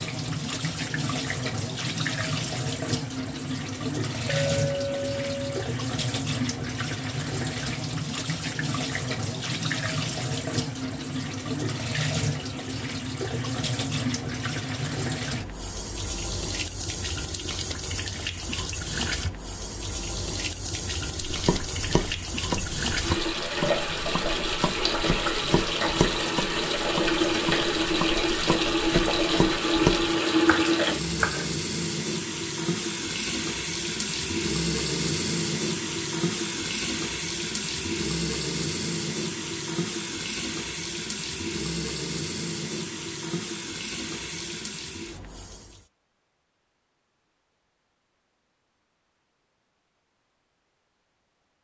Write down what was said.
(no speech)